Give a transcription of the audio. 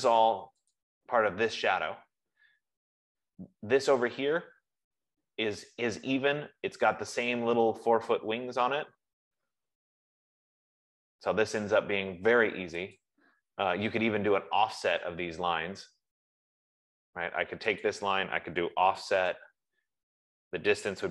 all part of this shadow. This over here is even. It's got the same little 4-foot wings on it. So this ends up being very easy. You could even do an offset of these lines, right? I could take this line, I could do offset. The distance would